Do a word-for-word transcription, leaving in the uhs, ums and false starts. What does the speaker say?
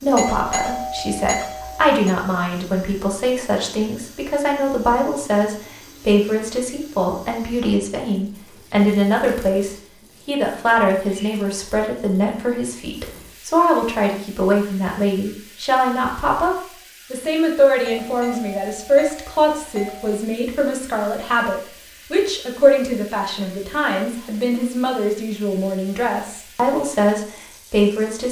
"No, Papa," she said. "I do not mind when people say such things, because I know the Bible says, 'Favor is deceitful, and beauty is vain.' And in another place, 'He that flattereth his neighbor spreadeth a net for his feet.' So I will try to keep away from that lady. Shall I not, Papa?" The same authority informs me that his first cloth suit was made from a scarlet habit, which, according to the fashion of the times, had been his mother's usual morning dress. The Bible says, 'Favor is